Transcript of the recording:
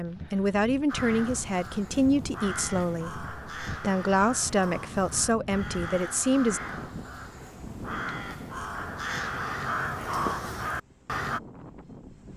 and without even turning his head, continued to eat slowly. Danglars' stomach felt so empty that it seemed as